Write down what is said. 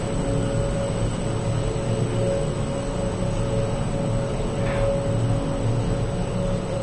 (no speech)